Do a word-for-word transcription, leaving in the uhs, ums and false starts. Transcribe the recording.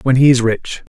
when he is rich.